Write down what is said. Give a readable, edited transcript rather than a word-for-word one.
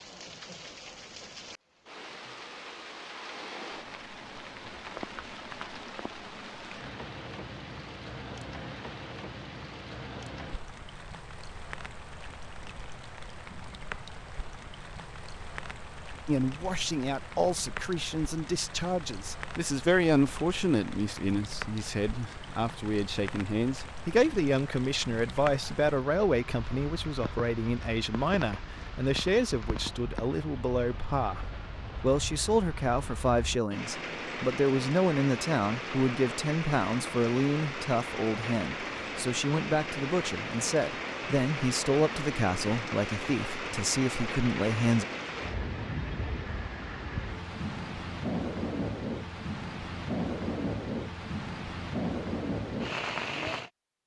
And washing out all secretions and discharges. This is very unfortunate, Miss Innes, he said, after we had shaken hands. He gave the young commissioner advice about a railway company which was operating in Asia Minor, and the shares of which stood a little below par. Well, she sold her cow for 5 shillings, but there was no one in the town who would give £10 for a lean, tough old hen, so she went back to the butcher and said. Then he stole up to the castle, like a thief, to see if he couldn't lay hands.